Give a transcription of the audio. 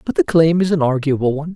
but the claim is an arguable one.